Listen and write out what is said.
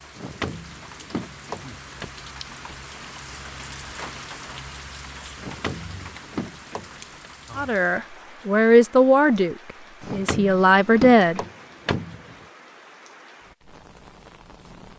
Potter, where is the Warduke? Is he alive or dead?